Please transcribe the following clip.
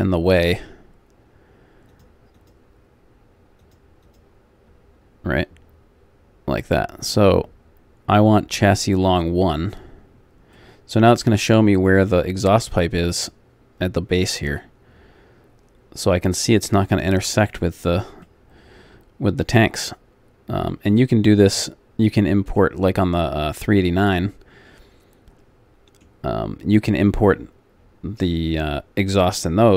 in the way. Right? Like that. So I want chassis long 1. So now it's going to show me where the exhaust pipe is at the base here. So I can see it's not going to intersect with the tanks. And you can do this, you can import, like on the 389, you can import the exhaust in those.